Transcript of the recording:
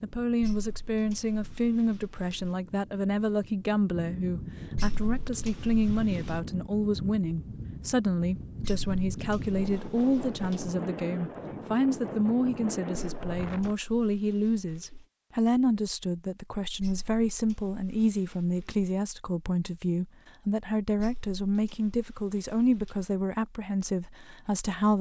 Napoleon was experiencing a feeling of depression like that of an ever-lucky gambler who, after recklessly flinging money about and always winning, suddenly, just when he's calculated all the chances of the game, finds that the more he considers his play, the more surely he loses. Hélène understood that the question was very simple and easy from the ecclesiastical point of view, and that her directors were making difficulties only because they were apprehensive as to how